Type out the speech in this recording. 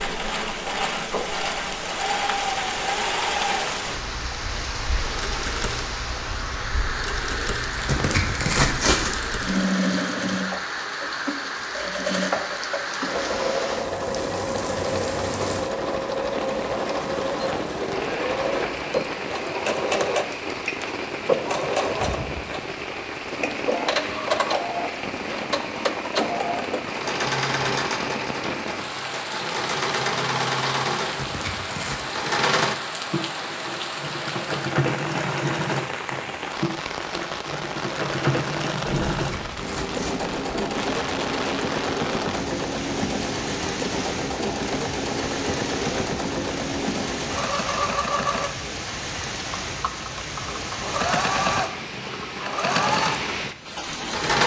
(no speech)